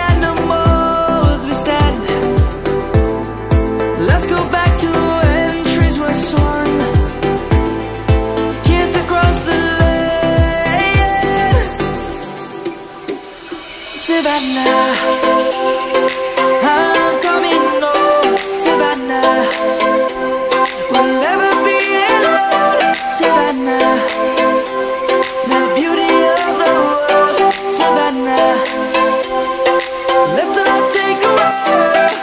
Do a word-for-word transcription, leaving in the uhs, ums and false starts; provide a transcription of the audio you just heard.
Animals we stand. Let's go back to when trees were swung. Kids across the lane. Savannah, I'm coming home. Savannah, we'll never be alone. Savannah, the beauty of the world. Savannah, let's all take a ride.